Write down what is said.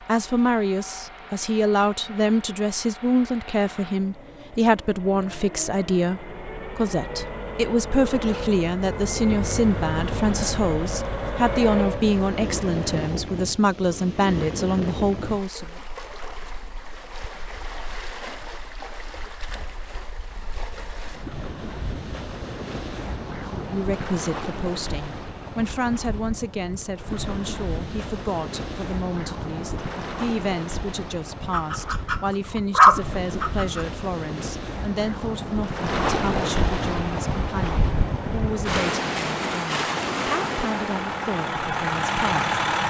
As for Marius, as he allowed them to dress his wounds and care for him, he had but one fixed idea: Cosette. It was perfectly clear that the Signor Sindbad, Francis Holmes, had the honor of being on excellent terms with the smugglers and bandits along the whole coast. Requisite for posting. When Franz had once again set foot on shore, he forgot, for the moment at least, the events which had just passed, while he finished his affairs of pleasure at Florence, and then thought of nothing but how he should rejoin his companion, who was awaiting him at Genoa. Half clouded at the thought of events past,